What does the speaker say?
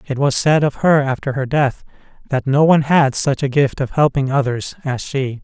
It was said of her after her death that no one had such a gift of helping others as she.